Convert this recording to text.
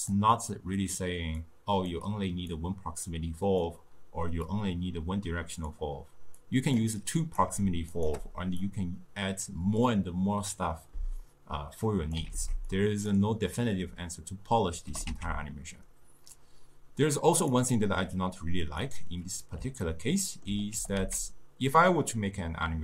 It's not really saying, oh, you only need a one proximity fold or you only need a one directional fold. You can use a two proximity fold and you can add more and more stuff for your needs. There is no definitive answer to polish this entire animation. There's also one thing that I do not really like in this particular case is that if I were to make an animation